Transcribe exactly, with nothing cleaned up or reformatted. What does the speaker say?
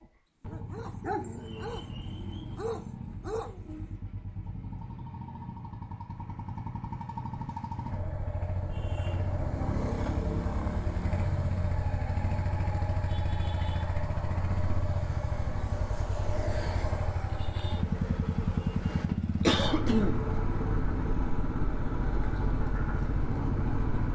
(no speech)